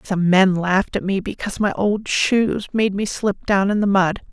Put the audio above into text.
Some men laughed at me because my old shoes made me slip down in the mud.